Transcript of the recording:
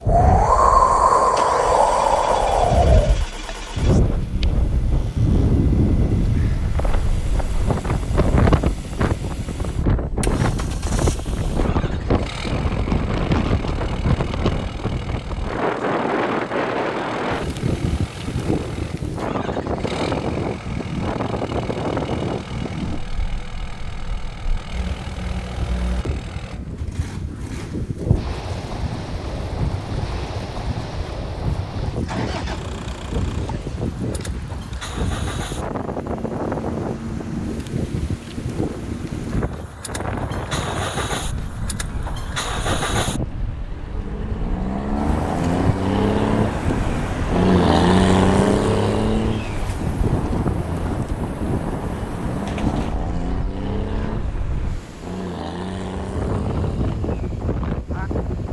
(no speech)